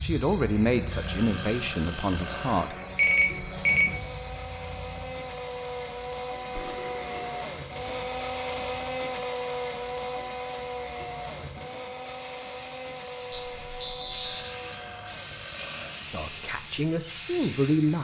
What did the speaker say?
She had already made such innovation upon his heart. Catching a silvery light.